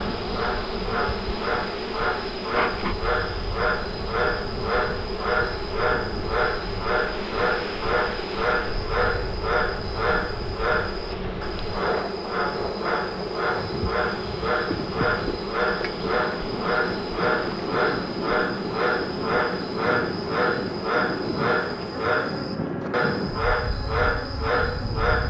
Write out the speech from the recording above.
(no speech)